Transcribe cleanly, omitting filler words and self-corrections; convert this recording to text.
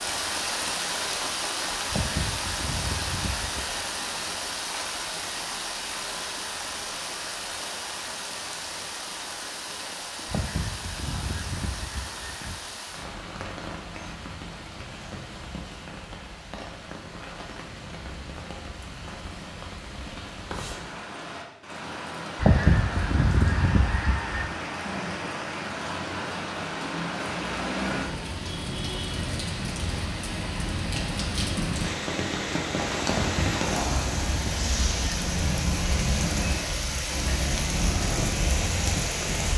(no speech)